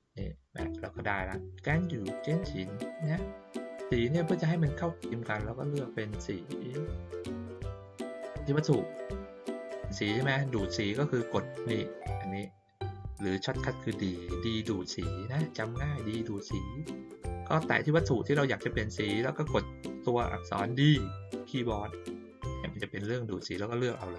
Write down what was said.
นี่เราก็ได้แล้วการอยู่เจนสีนะสีเนี่ยเพื่อจะให้มันเข้าทีมกันเราก็เลือกเป็นสีวัตถุสีใช่ไหมดูดสีก็คือกดนี่อันนี้หรือช็อตคัทคือดีดูดสีนะจำง่ายดีดูดสีก็แตะที่วัตถุที่เราอยากจะเปลี่ยนสีแล้วก็กดตัวอักษรดีคีย์บอร์ดมันจะเป็นเรื่องดูดสีแล้วก็เลือกเอาเล